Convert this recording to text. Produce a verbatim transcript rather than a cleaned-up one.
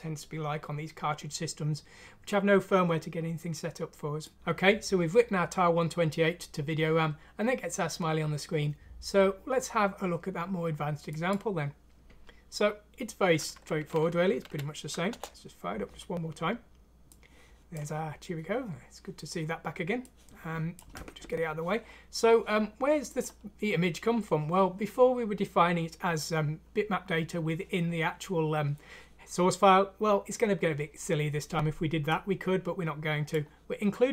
tends to be like on these cartridge systems, which have no firmware to get anything set up for us. Okay, so we've written our tile one twenty-eight to video RAM, and that gets our smiley on the screen. So let's have a look at that more advanced example then. So it's very straightforward really, it's pretty much the same. Let's just fire it up just one more time. There's our, here we go, it's good to see that back again. Um, just get it out of the way. So um, where's this, the image come from? Well, before we were defining it as um, bitmap data within the actual um, source file, well, it's going to get a bit silly this time. If we did that, we could, but we're not going to. We're including